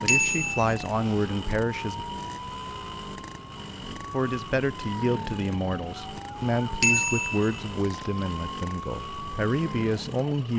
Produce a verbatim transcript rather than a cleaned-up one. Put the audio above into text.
But if she flies onward and perishes, for it is better to yield to the immortals. Man pleased with words of wisdom and let them go. Paraebius only he